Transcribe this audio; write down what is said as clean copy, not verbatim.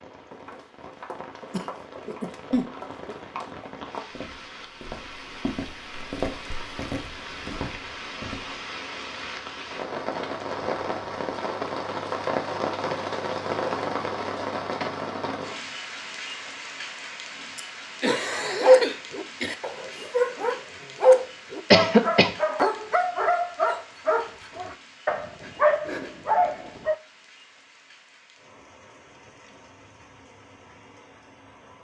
(no speech)